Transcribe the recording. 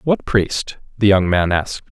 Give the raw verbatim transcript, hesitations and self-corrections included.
"What priest?" the young man asked.